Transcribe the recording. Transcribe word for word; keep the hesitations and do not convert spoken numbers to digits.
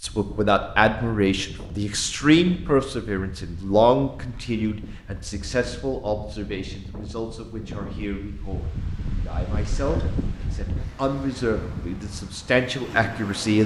spoke without admiration for the extreme perseverance and long continued and successful observation, the results of which are here recorded. I myself accept unreservedly the substantial accuracy